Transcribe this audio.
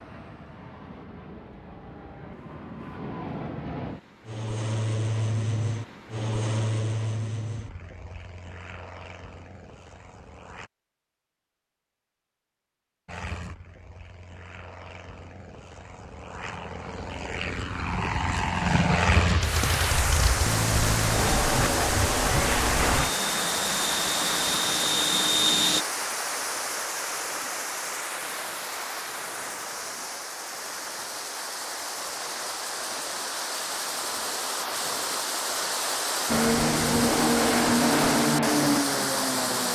(no speech)